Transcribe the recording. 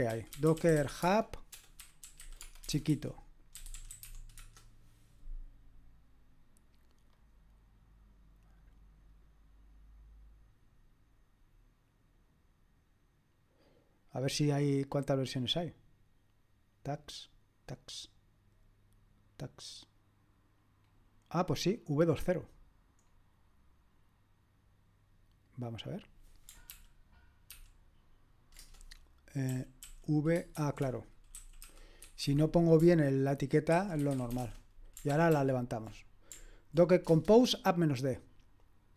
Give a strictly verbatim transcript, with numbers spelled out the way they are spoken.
que hay. Docker Hub chiquito. A ver si hay cuántas versiones hay. Tax, tax, tax. Ah, pues sí, V dos punto cero. Vamos a ver. Eh, V, ah, claro. Si no pongo bien el, la etiqueta, es lo normal. Y ahora la levantamos. Docker Compose app-d.